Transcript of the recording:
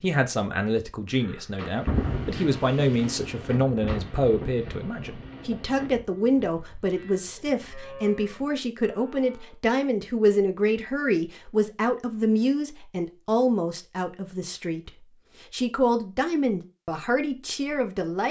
He had some analytical genius, no doubt, but he was by no means such a phenomenon as Poe appeared to imagine. He tugged at the window, but it was stiff, and before she could open it, Diamond, who was in a great hurry, was out of the mews and almost out of the street. She called "Diamond!" A hearty cheer of delight